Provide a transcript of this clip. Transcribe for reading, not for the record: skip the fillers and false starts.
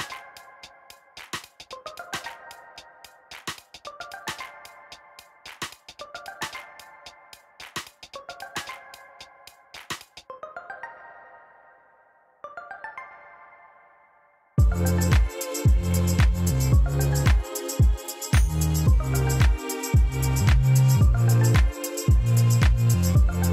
(no speech)